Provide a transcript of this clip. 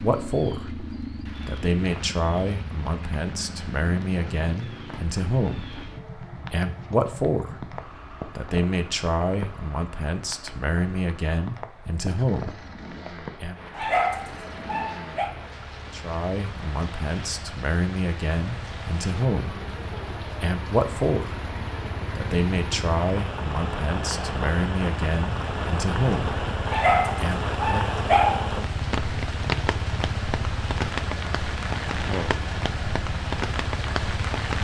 What for? That they may try a month hence to marry me again, and to whom? And what for? That they may try a month hence to marry me again, and to whom? And try a month hence to marry me again, and to whom? And what for? That they may try a month hence to marry me again, and to whom? And